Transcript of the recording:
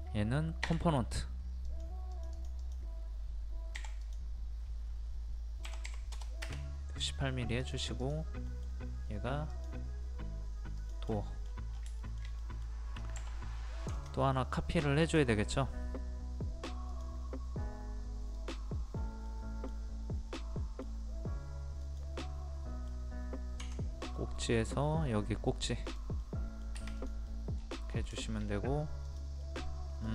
얘는 컴포넌트. 또 18mm 해주시고, 얘가 도어. 또 하나 카피를 해줘야 되겠죠. 꼭지에서 여기 꼭지 이렇게 해주시면 되고,